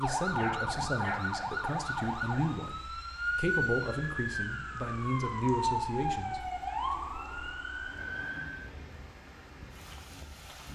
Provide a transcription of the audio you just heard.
assemblage of societies that constitute a new one, capable of increasing by means of new associations